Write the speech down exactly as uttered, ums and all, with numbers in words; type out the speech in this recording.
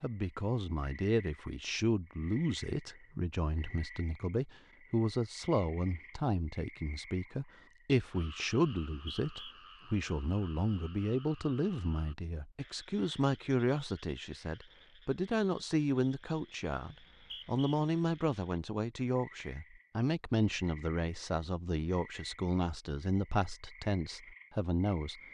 "Because, my dear, if we should lose it," rejoined Mister Nickleby, who was a slow and time-taking speaker, "if we should lose it, we shall no longer be able to live, my dear." "Excuse my curiosity," she said, "but did I not see you in the coach-yard on the morning my brother went away to Yorkshire?" I make mention of the race as of the Yorkshire schoolmasters in the past tense, heaven knows,